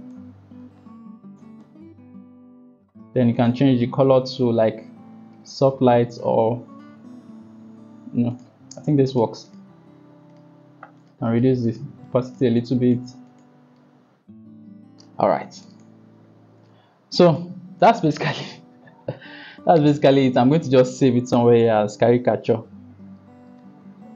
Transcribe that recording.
Then you can change the color to like soft light, or I think this works. And reduce the opacity a little bit. All right, so that's basically it. I'm going to just save it somewhere here as caricature.